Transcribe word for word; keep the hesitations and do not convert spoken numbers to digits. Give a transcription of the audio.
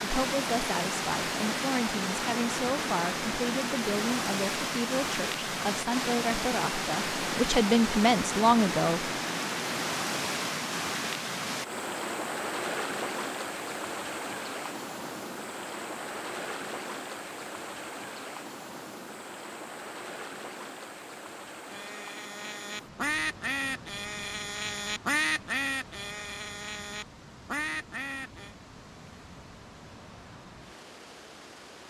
Pope was thus satisfied, and the Florentines, having so far completed the building of their cathedral church of Santa Reparata, which had been commenced long ago,